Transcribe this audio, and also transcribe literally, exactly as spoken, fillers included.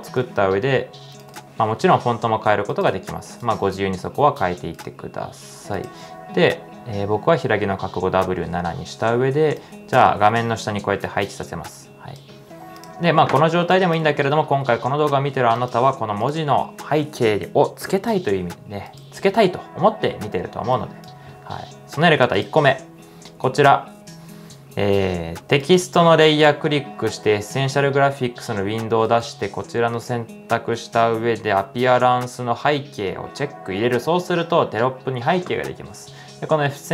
作った上で、まあ、もちろんフォントも変えることができます。まあ、ご自由にそこは変えていってください。で、えー、僕は平木の覚悟 ダブリューなな にした上で、じゃあ画面の下にこうやって配置させます。はい、で、まあ、この状態でもいいんだけれども、今回この動画を見てるあなたはこの文字の背景をつけたいという意味でね、つけたいと思って見てると思うので、はい、そのやり方いっこめ、こちら、えー、テキストのレイヤークリックしてエッセンシャルグラフィックスのウィンドウを出して、こちらの選択した上でアピアランスの背景をチェック入れる。そうするとテロップに背景ができます。でこのエッセ